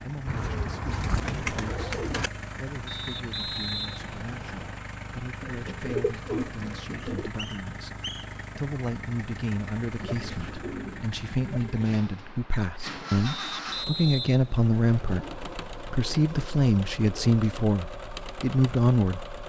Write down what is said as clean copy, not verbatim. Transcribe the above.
É momento de descobrir qual é o período que o nosso reaction can record failed confidence shaking developments. Till the light moved again under the casement, and she faintly demanded who passed, and, looking again upon the rampart, perceived the flame she had seen before. It moved onward,